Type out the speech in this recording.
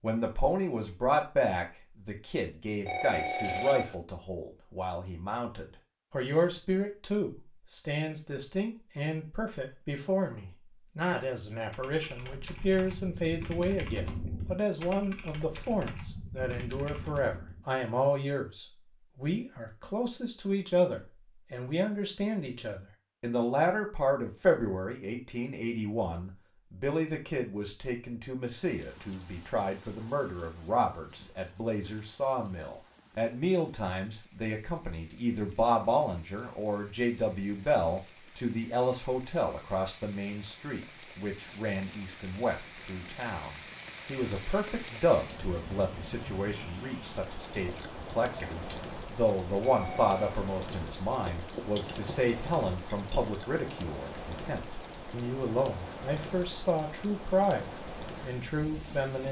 When the pony was brought back, the Kid gave Geiss his rifle to hold while he mounted. "For your spirit, too, stands distinct and perfect before me, not as an apparition which appears and fades away again, but as one of the forms that endure forever. I am all yours. We are closest to each other, and we understand each other." In the latter part of February, 1881, Billy the Kid was taken to Mesilla to be tried for the murder of Roberts at Blazer's sawmill. At meal times, they accompanied either Bob Ollinger or J.W. Bell to the Ellis Hotel across the main street, which ran east and west through town. He was a perfect dub to have let the situation reach such a stage of perplexity, though the one thought uppermost in his mind was to save Helen from public ridicule and contempt. In you alone I first saw true pride and true feminine